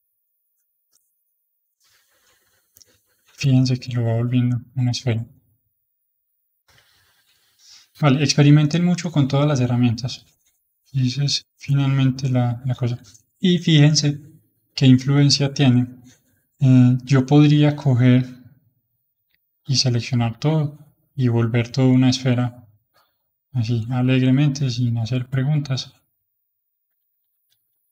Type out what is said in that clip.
Fíjense que lo va volviendo una esfera. Vale, experimenten mucho con todas las herramientas. Y esa es finalmente la cosa. Y fíjense qué influencia tiene. Yo podría coger y seleccionar todo y volver toda una esfera así alegremente sin hacer preguntas.